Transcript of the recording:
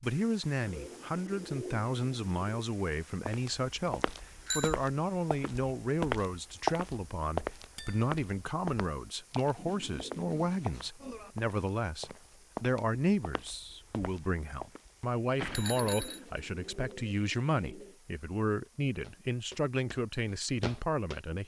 But here is Nanny, hundreds and thousands of miles away from any such help, for there are not only no railroads to travel upon, but not even common roads, nor horses, nor wagons. Nevertheless, there are neighbors who will bring help. My wife, tomorrow I should expect to use your money, if it were needed, in struggling to obtain a seat in Parliament and a